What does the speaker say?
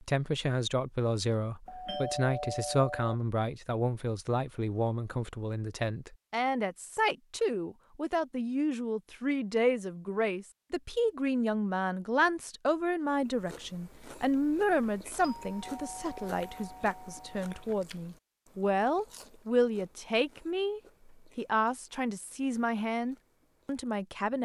Temperature has dropped below zero, but tonight it is so calm and bright that one feels delightfully warm and comfortable in the tent. And at sight, too, without the usual 3 days of grace. The pea-green young man glanced over in my direction and murmured something to the satellite whose back was turned toward me. "Well, will you take me?" he asked, trying to seize my hand. "To my cabin